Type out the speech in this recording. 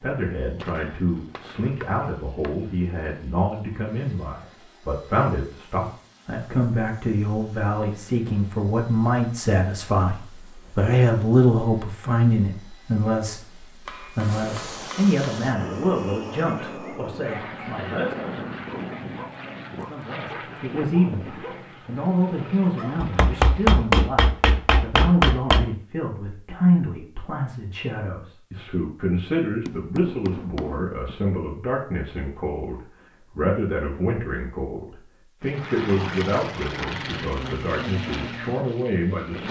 Featherhead tried to slink out of the hole he had gnawed to come in by, but found it stopped. "I've come back to the old valley seeking for what might satisfy, but I have little hope of finding it, unless—" Any other man in the world would have jumped, or said, "My hurt?" Nonetheless, it was evening, and although the hills around him were still in the light, the valley was already filled with kindly, placid shadows. Who considers the bristleless boar a symbol of darkness and cold, rather than of wintering cold, thinks it was without bristles because the darkness is shorn away by the